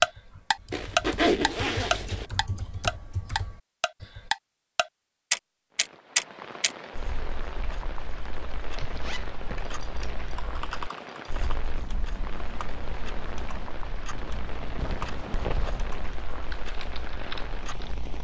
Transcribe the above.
(no speech)